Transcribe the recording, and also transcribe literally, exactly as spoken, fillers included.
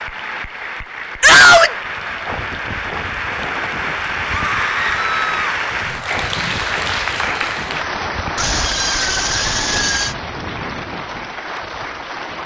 Ow!